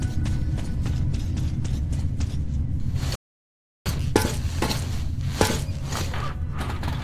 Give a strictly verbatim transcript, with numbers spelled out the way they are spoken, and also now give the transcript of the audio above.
(no speech)